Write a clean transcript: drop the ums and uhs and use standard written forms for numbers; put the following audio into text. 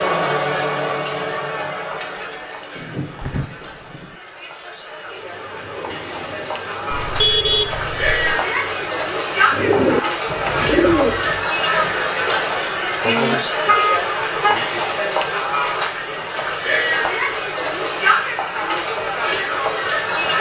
(no speech)